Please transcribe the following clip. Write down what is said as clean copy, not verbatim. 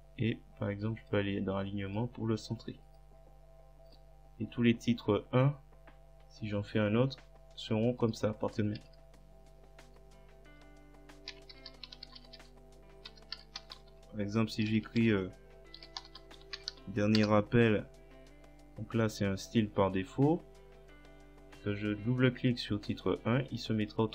Et par exemple, je peux aller dans alignement pour le centrer. Et tous les titres 1, si j'en fais un autre, seront comme ça à partir de maintenant. Par exemple, si j'écris dernier rappel, donc là c'est un style par défaut, que je double-clique sur titre 1, il se mettra